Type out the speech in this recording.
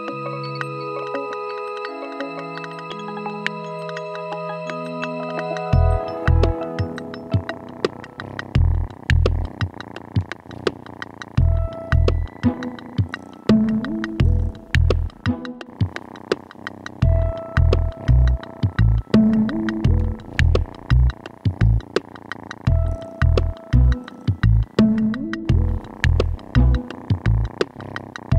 (no speech)